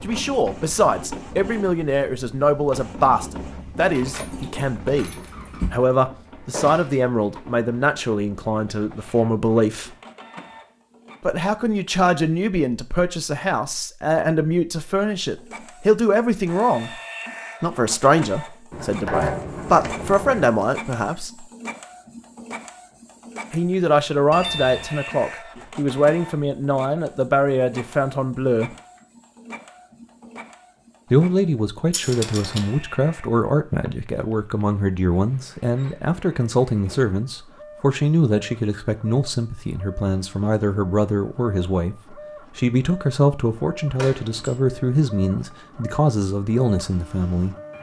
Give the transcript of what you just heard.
To be sure, besides, every millionaire is as noble as a bastard. That is, he can be. However, the sight of the emerald made them naturally inclined to the former belief. But how can you charge a Nubian to purchase a house and a mute to furnish it? He'll do everything wrong. Not for a stranger, said Debray, but for a friend I might, perhaps. He knew that I should arrive today at 10 o'clock. He was waiting for me at 9 at the Barrière de Fontainebleau. The old lady was quite sure that there was some witchcraft or art magic at work among her dear ones, and after consulting the servants, for she knew that she could expect no sympathy in her plans from either her brother or his wife, she betook herself to a fortune-teller to discover through his means the causes of the illness in the family.